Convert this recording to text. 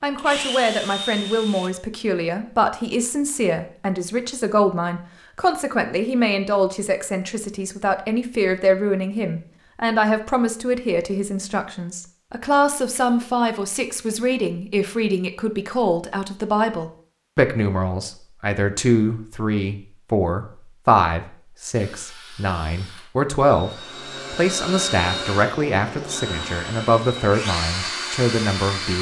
I'm quite aware that my friend Wilmore is peculiar, but he is sincere and as rich as a gold mine. Consequently, he may indulge his eccentricities without any fear of their ruining him, and I have promised to adhere to his instructions. A class of some 5 or 6 was reading, if reading it could be called, out of the Bible. Quick numerals, either 2, 3, 4, 5, 6, 9, or 12. Placed on the staff directly after the signature and above the 3rd line, show the number of B.